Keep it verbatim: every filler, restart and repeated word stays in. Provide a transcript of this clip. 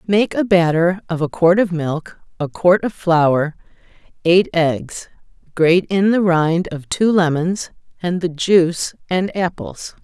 Make a batter of a quart of milk, a quart of flour, eight eggs. Grate in the rind of two lemons and the juice and apples.